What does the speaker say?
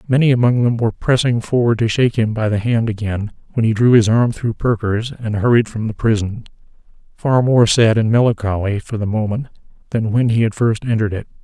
Many among them were pressing forward to shake him by the hand again when he drew his arm through Perker's and hurried from the prison, far more sad and melancholy for the moment than when he had first entered it.